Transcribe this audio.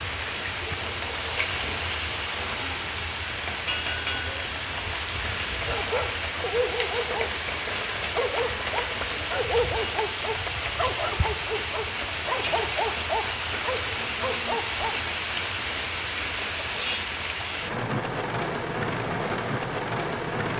(no speech)